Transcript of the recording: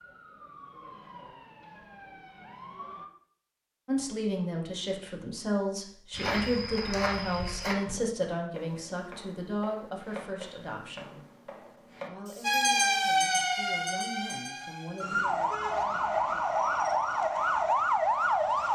Once leaving them to shift for themselves, she entered the dwelling house and insisted on giving suck to the dog of her first adoption. While every now and then grew a young man from one of the